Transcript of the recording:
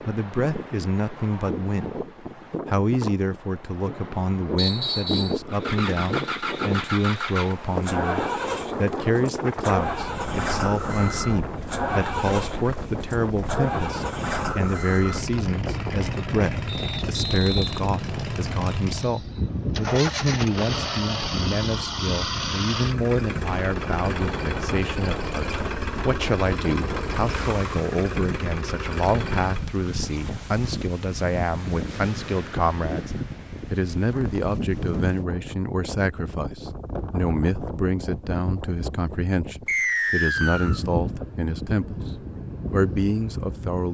But the breath is nothing but wind. How easy therefore to look upon the wind that moves up and down, and to and fro upon the earth, that carries the clouds, itself unseen, that calls forth the terrible tempest, and the various seasons, as the breath, the Spirit of God, as God himself. For those whom we once deemed to be men of skill, or even more than I, are bowed with vexation of heart. What shall I do? How shall I go over again such a long path through the sea, unskilled as I am, with unskilled comrades? It is never the object of veneration or sacrifice. No myth brings it down to his comprehension. It is not installed in his temples. Our beings of thorough